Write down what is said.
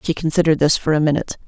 He considered this for a minute.